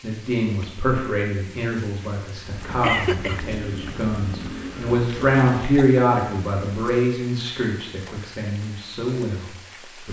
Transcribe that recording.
This din was perforated at intervals by the staccato of the tender's guns, and was drowned periodically by the brazen screech that Quicksand knew so well.